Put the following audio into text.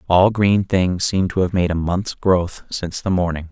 All green things seemed to have made a month's growth since the morning.